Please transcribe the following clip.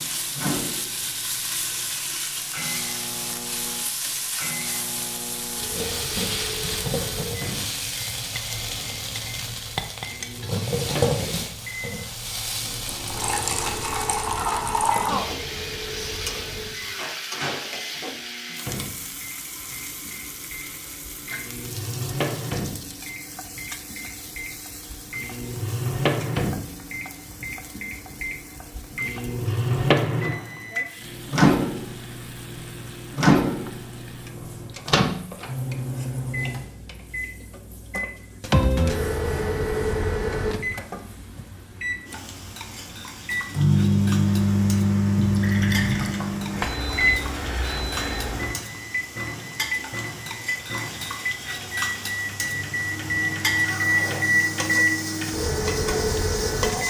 (no speech)